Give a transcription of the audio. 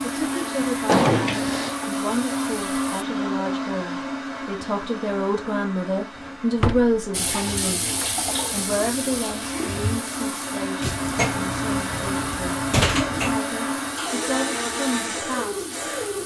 They took each other by the hand and wandered forth out of the large hall. They talked of their old grandmother and of the roses upon the roof, and wherever they went, the wind ceased raging and the sun was beautiful. However, the dreaded spring had passed.